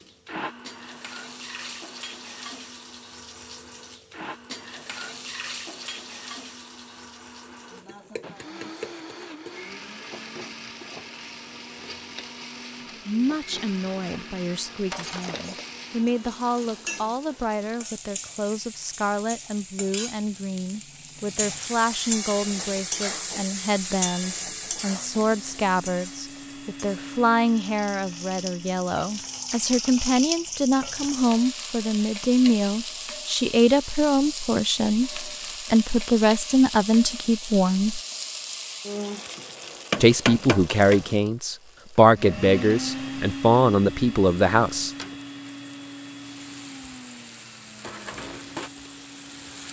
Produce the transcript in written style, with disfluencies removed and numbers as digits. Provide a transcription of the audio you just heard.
Much annoyed by your squeaky hand, they made the hall look all the brighter with their clothes of scarlet and blue and green, with their flashing golden bracelets and headbands and sword scabbards, with their flying hair of red or yellow. As her companions did not come home for the midday meal, she ate up her own portion and put the rest in the oven to keep warm. Chase people who carry canes, bark at beggars, and fawn on the people of the house.